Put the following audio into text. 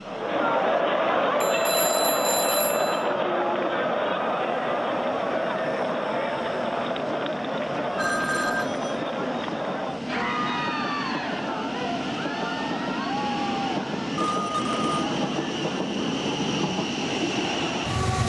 (no speech)